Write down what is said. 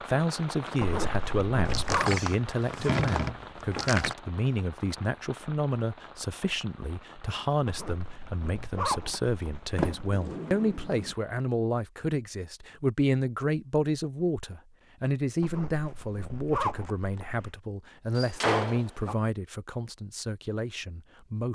Thousands of years had to elapse before the intellect of man could grasp the meaning of these natural phenomena sufficiently to harness them and make them subservient to his will. The only place where animal life could exist would be in the great bodies of water, and it is even doubtful if water could remain habitable unless there were means provided for constant circulation, motion,